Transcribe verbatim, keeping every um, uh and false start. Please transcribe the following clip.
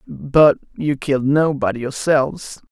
But you killed nobody yourselves.